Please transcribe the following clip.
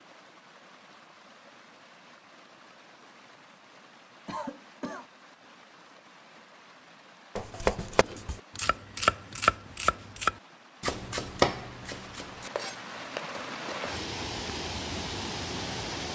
(no speech)